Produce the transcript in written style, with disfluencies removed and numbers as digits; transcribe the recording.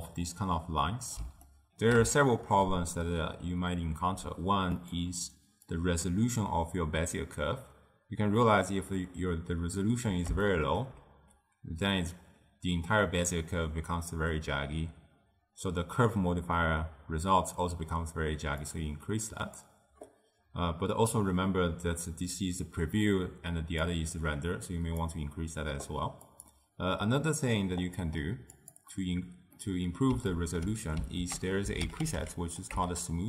these kind of lines. There are several problems that you might encounter. One is the resolution of your Bezier curve. You can realize if the resolution is very low, then the entire Bezier curve becomes very jaggy. So the curve modifier results also becomes very jaggy, so you increase that. But also remember that this is the preview and the other is the render, so you may want to increase that as well. Another thing that you can do to improve the resolution is there is a preset which is called a smooth.